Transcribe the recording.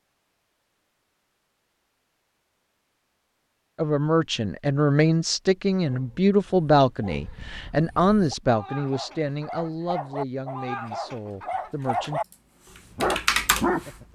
of a merchant and remained sticking in a beautiful balcony, and on this balcony was standing a lovely young maiden soul. The merchant